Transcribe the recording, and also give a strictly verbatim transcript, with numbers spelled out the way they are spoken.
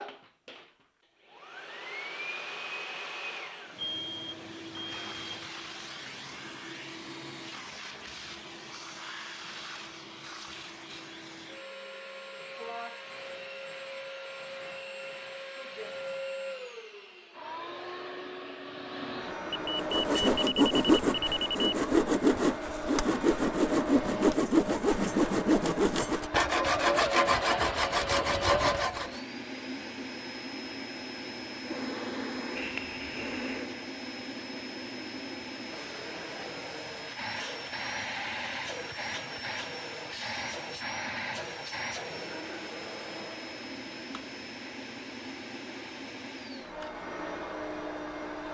(no speech)